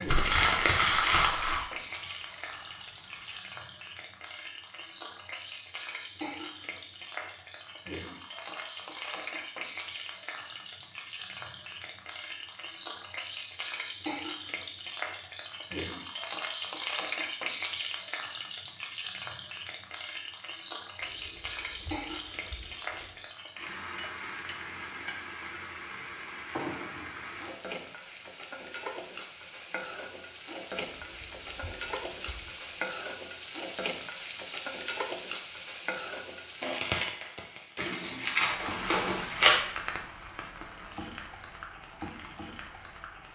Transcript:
(no speech)